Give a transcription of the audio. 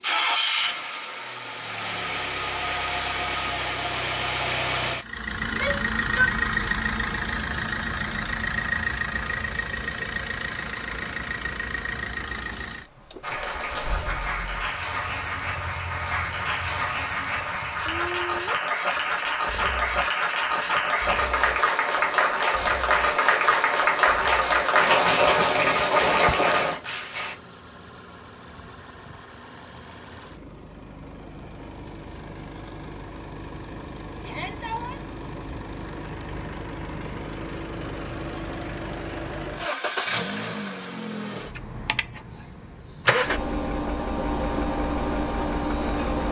(no speech)